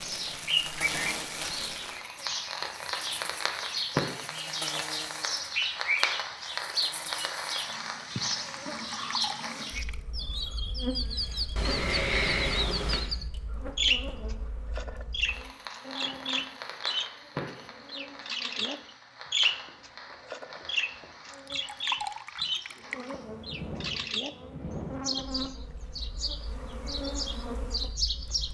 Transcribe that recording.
(no speech)